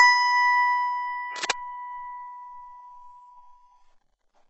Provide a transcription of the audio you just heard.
(no speech)